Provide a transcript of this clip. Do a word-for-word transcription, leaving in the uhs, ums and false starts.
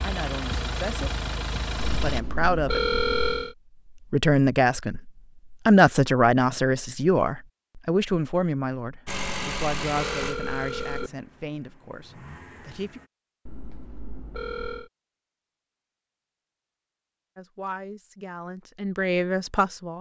I not only confess it, but am proud of it," returned the Gascon. "I'm not such a rhinoceros as you are." "I wish to inform you, my lord," replied Glasgow with an Irish accent, feigned, of course, "that if you as wise, gallant, and brave as possible,